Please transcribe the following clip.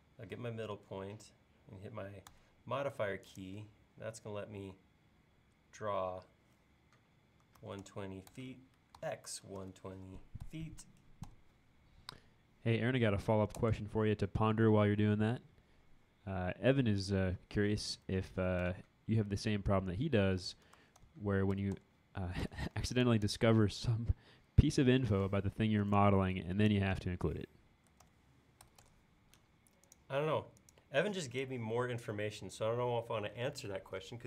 I'll get my middle point and hit my modifier key. That's going to let me draw 120 feet, x 120 feet. Hey, Aaron, I got a follow-up question for you to ponder while you're doing that. Evan is curious if you have the same problem that he does, where when you accidentally discover some piece of info about the thing you're modeling and then you have to include it. I don't know. Evan just gave me more information, so I don't know if I want to answer that question.